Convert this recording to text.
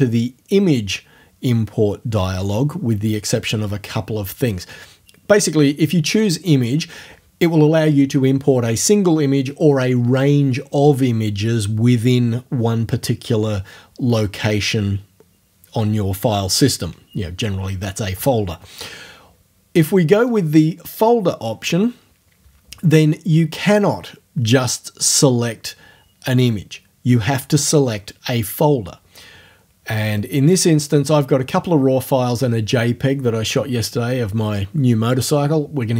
to the image import dialog, with the exception of a couple of things. Basically, if you choose image, it will allow you to import a single image or a range of images within one particular location on your file system. You know, generally that's a folder. If we go with the folder option, then you cannot just select an image. You have to select a folder. And in this instance, I've got a couple of raw files and a JPEG that I shot yesterday of my new motorcycle. We're going